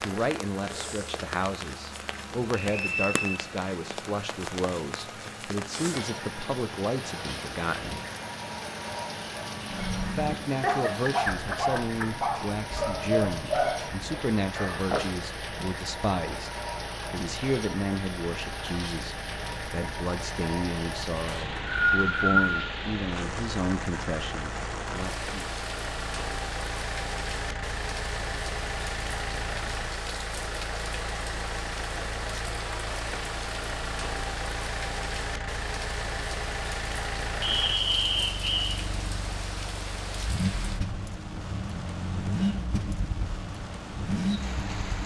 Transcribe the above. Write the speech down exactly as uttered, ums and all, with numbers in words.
The right and left stretched the houses. Overhead, the darkening sky was flushed with rose, but it seemed as if the public lights had been forgotten. In fact, natural virtues had suddenly waxed jeering, and supernatural virtues were despised. It was here that men had worshipped Jesus, that blood-stained young sorrow, who had borne, even on his own confession,